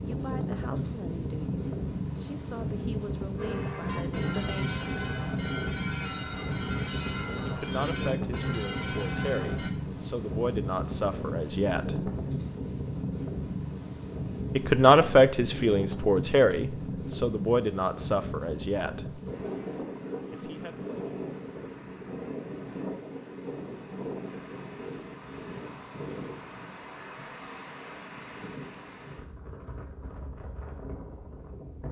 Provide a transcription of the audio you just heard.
You buy the house money, do you? She saw that he was relieved by that information. It could not affect his feelings towards Harry, so the boy did not suffer as yet. It could not affect his feelings towards Harry, so the boy did not suffer as yet. If he had